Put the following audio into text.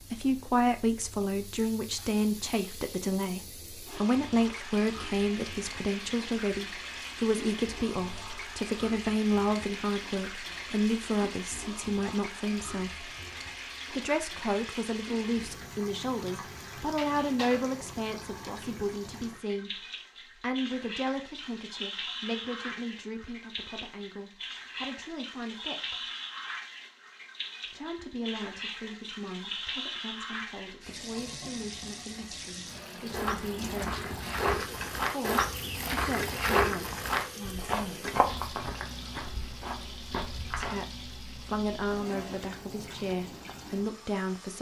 A few quiet weeks followed, during which Dan chafed at the delay, and when at length word came that his credentials were ready, he was eager to be off, to forget a vain love and hard work, and live for others, since he might not for himself. The dress coat was a little loose in the shoulders, but allowed a noble expanse of glossy bosom to be seen, and with a delicate handkerchief negligently drooping at the proper angle, had a truly fine effect. Charmed to be allowed to free his mind, Ted at once unfolded the boyish solution of the mystery which he had been searching. For he felt that he was one Tat flung an arm over the back of his chair and looked down for